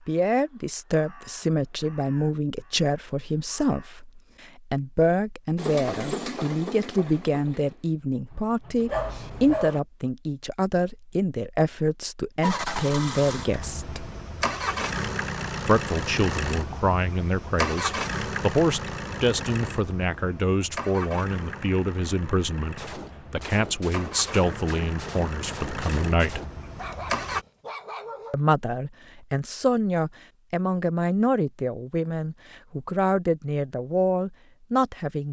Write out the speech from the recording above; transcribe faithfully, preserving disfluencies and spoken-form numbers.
Pierre disturbed the symmetry by moving a chair for himself, and Berg and Vera immediately began their evening party, interrupting each other in their efforts to entertain their guest. Fretful children were crying in their cradles. The horse destined for the knacker dozed forlorn in the field of his imprisonment. The cats waited stealthily in corners for the coming night. Mother and Sonia, among a minority of women who crowded near the wall, not having